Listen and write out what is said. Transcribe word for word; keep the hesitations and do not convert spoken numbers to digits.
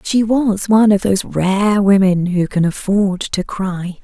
She was one of those rare women who can afford to cry.